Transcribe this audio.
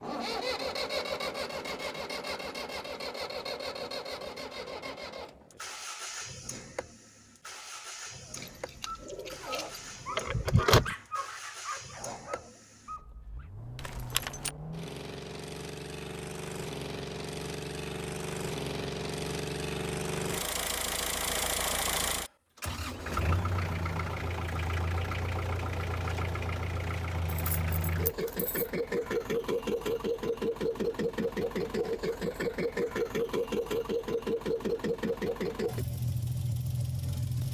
(no speech)